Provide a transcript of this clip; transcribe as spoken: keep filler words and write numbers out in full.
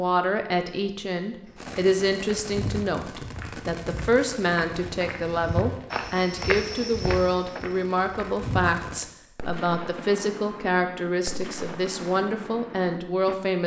water at each end, it is interesting to note that the first man to take the level and give to the world the remarkable facts about the physical characteristics of this wonderful and world-famous